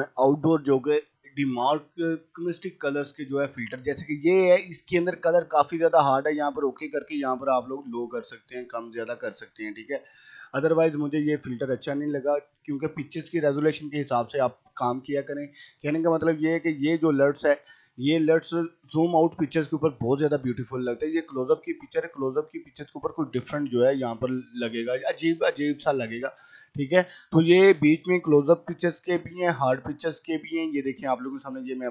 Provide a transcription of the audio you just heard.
Outdoor जो के डिमार्क कमिस्टिक colours के जो है फिल्टर, जैसे कि ये है, इसके अंदर कलर काफ़ी ज़्यादा हार्ड है। यहाँ पर ओके करके यहाँ पर आप लोग लो कर सकते हैं, कम ज़्यादा कर सकते हैं, ठीक है। अदरवाइज़ मुझे ये फ़िल्टर अच्छा नहीं लगा, क्योंकि पिक्चर्स की रेजोल्यूशन के हिसाब से आप काम किया करें। कहने का मतलब ये है कि ये जो लट्स है, ये लट्स जूम आउट पिक्चर्स के ऊपर बहुत ज़्यादा ब्यूटीफुल लगता है। ये क्लोजअप की पिक्चर है, क्लोजअप की पिक्चर्स के ऊपर कोई डिफरेंट जो है यहाँ पर लगेगा, अजीब अजीब सा लगेगा, ठीक है। तो ये बीच में क्लोजअप पिक्चर्स के भी हैं, हार्ड पिक्चर्स के भी हैं। ये देखें आप लोगों के सामने, ये मैं